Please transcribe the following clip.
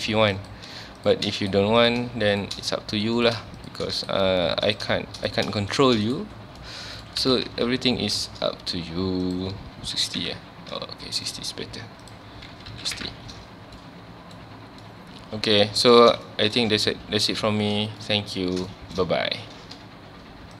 if you want, but if you don't want, then it's up to you lah, because I can't control you, so everything is up to you. 60 oh, okay, 60 is better. 60. Okay, so I think that's it from me. Thank you. Bye bye.